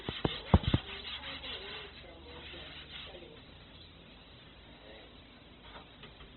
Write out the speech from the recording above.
(no speech)